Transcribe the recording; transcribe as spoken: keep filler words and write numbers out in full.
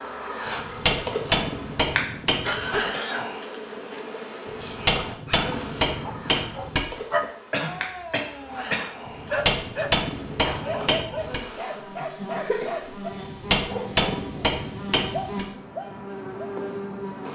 (no speech)